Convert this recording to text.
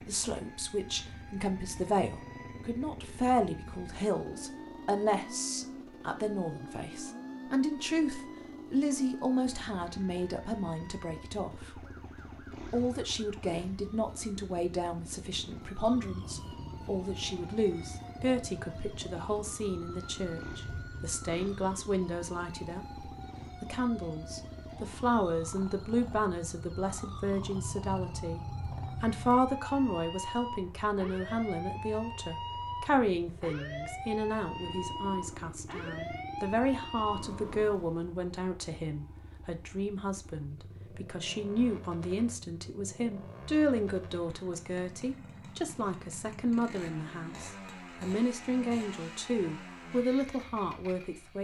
The slopes, which encompass the Vale, could not fairly be called hills, unless at their northern face, and in truth, Lizzie almost had made up her mind to break it off. All that she would gain did not seem to weigh down with sufficient preponderance. All that she would lose. Gertie could picture the whole scene in the church, the stained glass windows lighted up, the candles, the flowers and the blue banners of the Blessed Virgin's sodality, and Father Conroy was helping Canon O'Hanlon at the altar, carrying things in and out with his eyes cast down. The very heart of the girl woman went out to him, her dream husband, because she knew on the instant it was him. Sterling good daughter was Gertie, just like a second mother in the house, a ministering angel too, with a little heart worth its weight